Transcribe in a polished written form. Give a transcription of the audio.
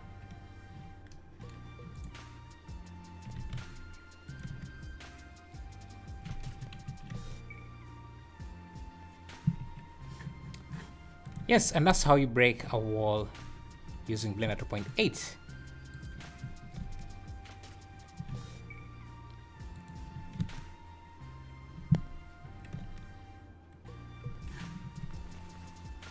Yes, and that's how you break a wall using Blender 2.8.